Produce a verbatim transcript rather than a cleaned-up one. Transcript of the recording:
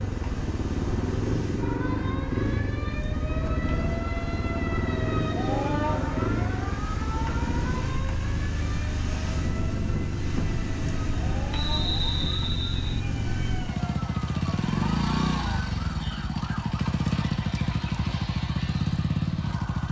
(no speech)